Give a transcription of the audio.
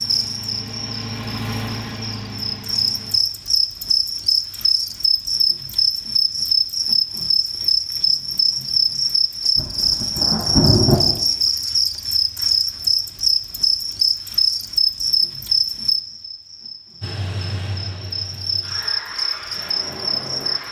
(no speech)